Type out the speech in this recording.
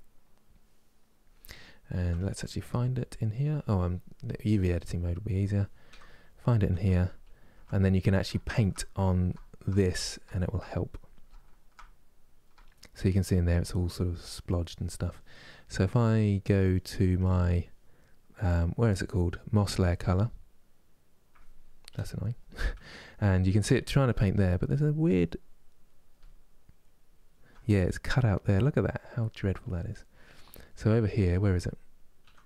And let's actually find it in here. Oh, the UV editing mode will be easier. Find it in here, and then you can actually paint on this and it will help. So you can see in there it's all sort of splodged and stuff. So if I go to my, where is it called? Moss layer color. That's annoying. And you can see it trying to paint there, but there's a weird, yeah, it's cut out there. Look at that, how dreadful that is. So over here, where is it?